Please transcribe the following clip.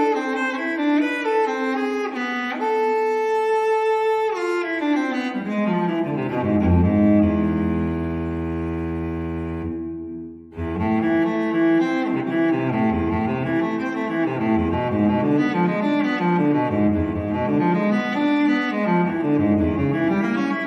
(no speech)